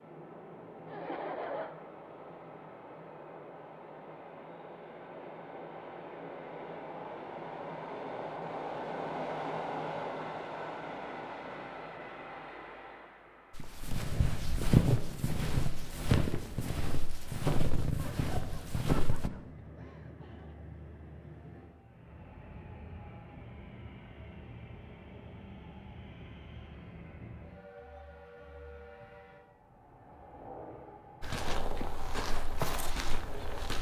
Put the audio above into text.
(no speech)